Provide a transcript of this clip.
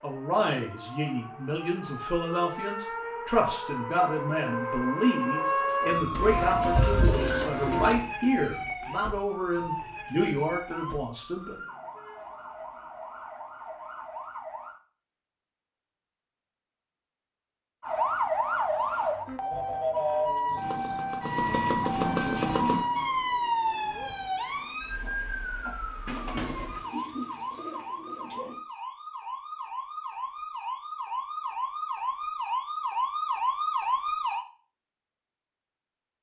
Arise, ye millions of Philadelphians, trust in God and man, and believe in the great opportunities that are right here, not over in New York or Boston, but